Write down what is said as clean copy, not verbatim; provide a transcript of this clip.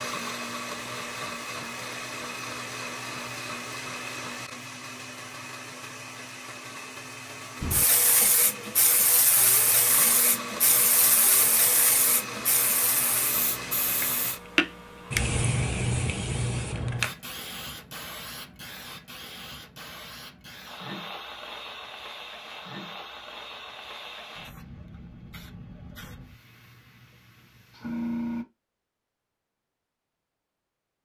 (no speech)